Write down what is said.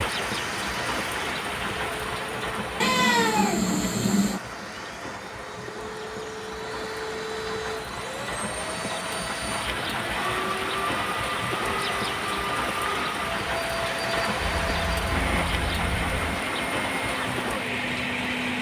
(no speech)